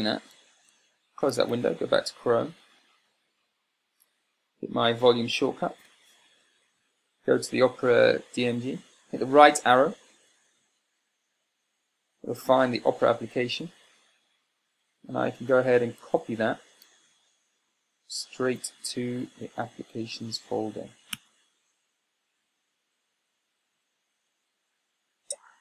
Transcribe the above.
that. Close that window, go back to Chrome, hit my volume shortcut, go to the Opera DMG, hit the right arrow, you'll find the Opera application, and I can go ahead and copy that straight to the applications folder.